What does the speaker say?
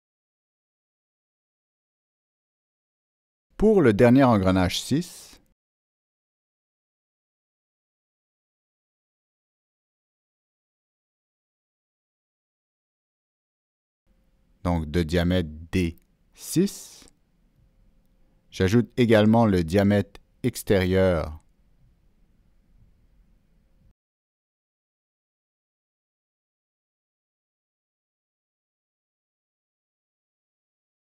Pour le dernier engrenage 6, donc de diamètre D6, j'ajoute également le diamètre extérieur